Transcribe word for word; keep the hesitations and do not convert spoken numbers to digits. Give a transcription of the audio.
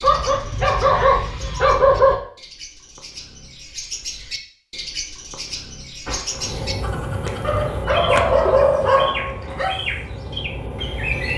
(no speech)